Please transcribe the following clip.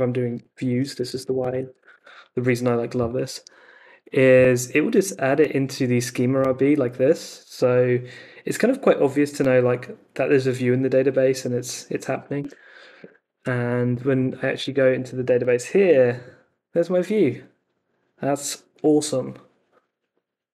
I'm doing views, this is the reason I love this, is it will just add it into the schema RB like this. So it's kind of quite obvious to know that there's a view in the database and it's happening. And when I actually go into the database here, there's my view. That's awesome.